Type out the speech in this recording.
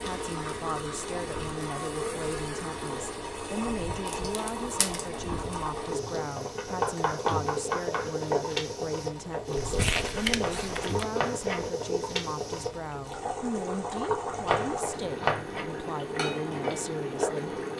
Patsy and her father stared at one another with grave intentness. Then the Major drew out his handkerchief and mopped his brow. Patsy and her father stared at one another with grave intentness. Then the Major drew out his handkerchief and mopped his brow. "No, indeed, quite a mistake," replied Mother Mary seriously.